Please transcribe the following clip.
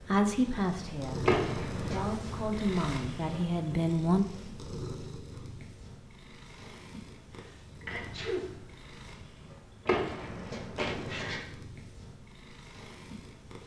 As he passed here, Dolph called to mind that he had been once...